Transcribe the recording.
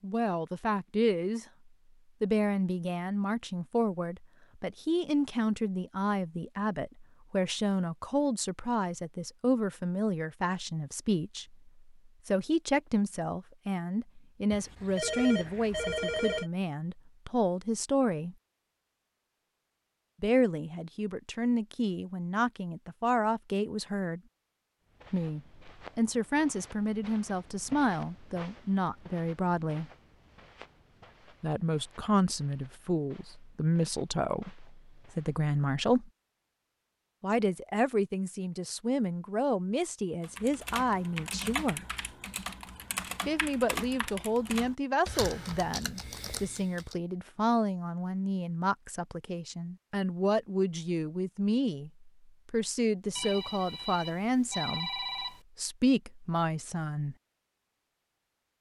"Well, the fact is," the Baron began, marching forward, but he encountered the eye of the abbot, where shone a cold surprise at this overfamiliar fashion of speech. So he checked himself and, in as restrained a voice as he could command, told his story. Barely had Hubert turned the key when knocking at the far-off gate was heard. "Me," and Sir Francis permitted himself to smile, though not very broadly. "That most consummate of fools, the mistletoe," said the Grand Marshal. "Why does everything seem to swim and grow misty as his eye meets yours?" "Give me but leave to hold the empty vessel, then," the singer pleaded, falling on one knee in mock supplication. "And what would you with me?" pursued the so-called Father Anselm. "Speak, my son."